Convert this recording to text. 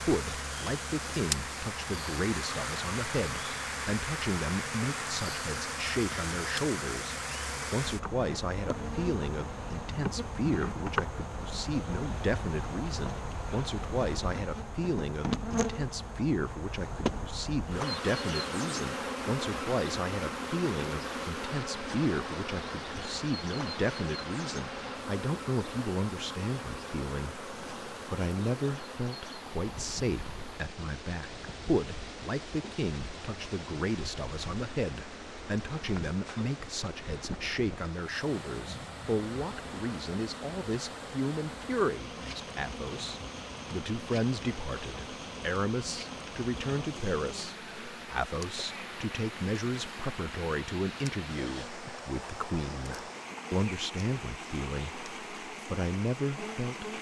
could, like the king, touch the greatest of us on the head, and touching them make such heads shake on their shoulders. Once or twice I had a feeling of intense fear for which I could perceive no definite reason. Once or twice I had a feeling of intense fear for which I could perceive no definite reason. Once or twice I had a feeling of intense fear for which I could perceive no definite reason. I don't know if you will understand my feeling, but I never felt quite safe at my back. Would, like the king, touch the greatest of us on the head, and touching them make such heads shake on their shoulders. For what reason is all this human fury? Asked Athos. The two friends departed, Aramis to return to Paris, Athos to take measures preparatory to an interview with the Queen. You understand my feeling, but I never felt